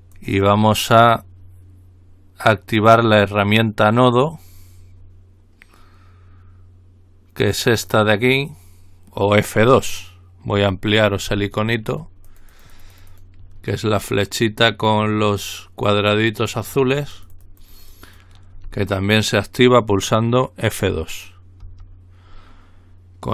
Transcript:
y vamos a activar la herramienta nodo, que es esta de aquí, o F2. Voy a ampliaros el iconito, que es la flechita con los cuadraditos azules, que también se activa pulsando F2.